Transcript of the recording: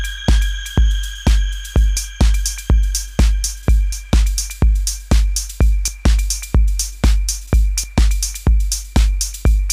(no speech)